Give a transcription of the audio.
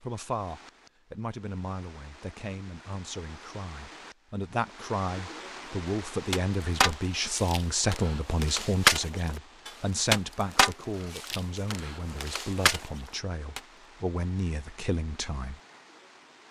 From afar, it might have been a mile away, there came an answering cry, and at that cry the wolf at the end of his babiche thong settled upon his haunches again, and sent back the call that comes only when there is blood upon the trail, or when near the killing time.